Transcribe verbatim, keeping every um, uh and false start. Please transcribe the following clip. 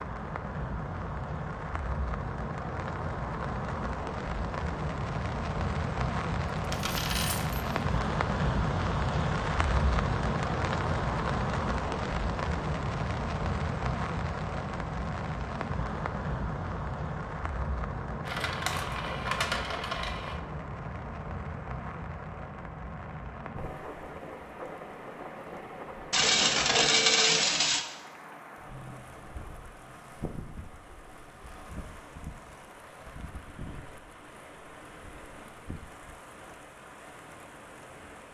(no speech)